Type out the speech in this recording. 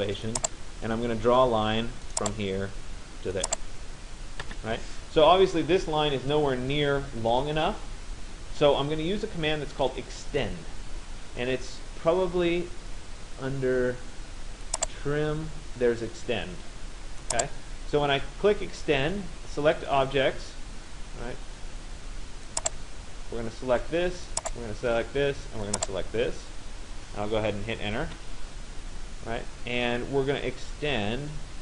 and I'm going to draw a line from here to there. Right? So obviously this line is nowhere near long enough, so I'm going to use a command that's called extend, and it's probably under trim, there's extend. Okay? So when I click extend, select objects, right? We're going to select this, we're going to select this, and we're going to select this. I'll go ahead and hit enter. Right? And we're going to extend